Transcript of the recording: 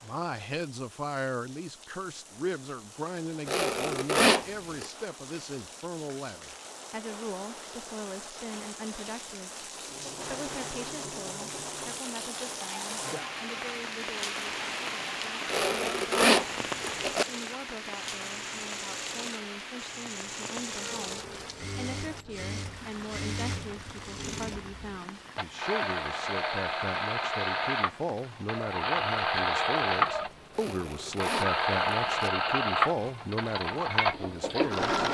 My head's afire, and these cursed ribs are grinding against one another every step of this infernal ladder. As a rule, the soil is thin and unproductive, but with our patient soil, careful methods of science, and a very liberal when the war broke out there, when about 4 million French families who owned their homes, and the thriftier and more industrious people could hardly be found. His shoulder was slipped back that much that he couldn't fall, no matter what happened to his forelegs. Shoulder was slipped back that much that he couldn't fall, no matter what happened to his forelegs.